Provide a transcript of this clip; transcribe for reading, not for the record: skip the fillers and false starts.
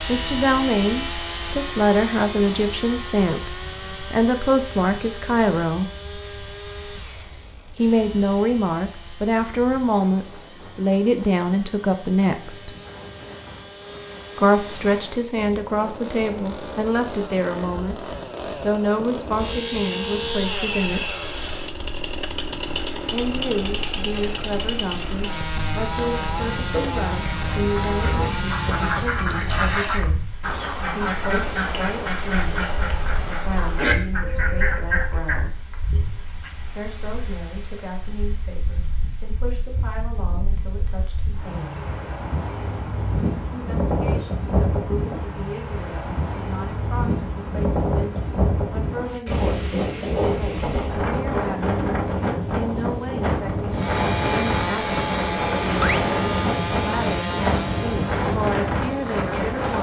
Mr. Dalmain, this letter has an Egyptian stamp, and the postmark is Cairo. He made no remark, but after a moment laid it down and took up the next. Garth stretched his hand across the table and left it there a moment, though no responsive hand was placed within it. And you, dear clever doctor, are proved perfectly right in your evaluation of the certainty of the truth. He spoke in sight of Linda, frowning in his straight black brows. Nurse Rosemary took out the newspaper and pushed the pile along until it touched his hand. Investigations of the group of the Israelites did not have crossed at the place of Benjamin when Berlin Court did the case. Near that in no way affecting the